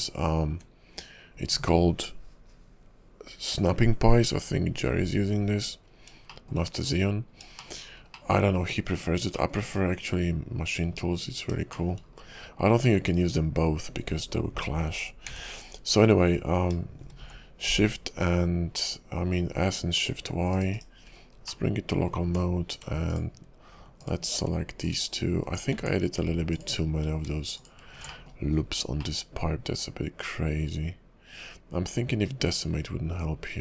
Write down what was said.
It's called Snapping Pies. I think Jerry's using this. Master Xeon. I don't know, he prefers it. I prefer actually machine tools. It's really cool. I don't think you can use them both because they will clash. So anyway, Shift and S and Shift Y. Let's bring it to local mode and let's select these two. I think I added a little bit too many of those loops on this pipe. That's a bit crazy. I'm thinking if Decimate wouldn't help here.